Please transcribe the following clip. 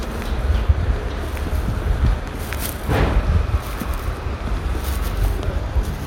(no speech)